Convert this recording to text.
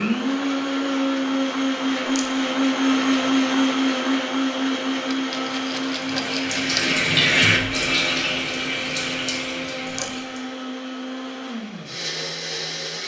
(no speech)